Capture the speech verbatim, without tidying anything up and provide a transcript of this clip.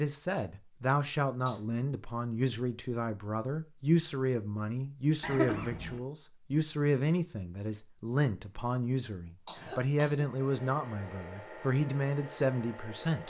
It is said, Thou shalt not lend upon usury to thy brother, usury of money, usury of victuals, usury of anything that is lent upon usury. But he evidently was not my brother, for he demanded seventy per cent.